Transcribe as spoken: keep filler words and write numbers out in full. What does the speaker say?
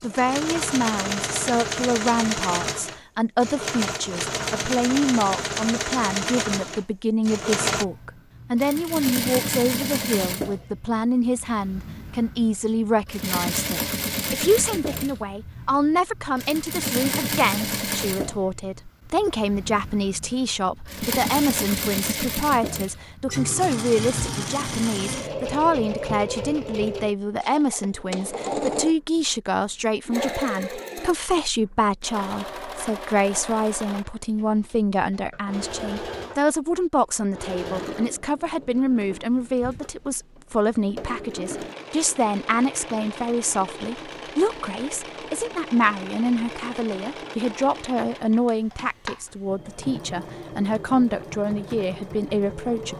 The various mounds, circular ramparts, and other features are plainly marked on the plan given at the beginning of this book, and anyone who walks over the hill with the plan in his hand can easily recognise them. If you send Bicken away, I'll never come into this room again, she retorted. Then came the Japanese tea shop, with the Emerson twins as proprietors, looking so realistically Japanese that Arlene declared she didn't believe they were the Emerson twins, but two geisha girls straight from Japan. Confess, you bad child, said Grace, rising and putting one finger under Anne's chin. There was a wooden box on the table, and its cover had been removed and revealed that it was full of neat packages. Just then Anne exclaimed very softly, "Look, Grace, isn't that Marion and her cavalier?" She had dropped her annoying tactics toward the teacher, and her conduct during the year had been irreproachable.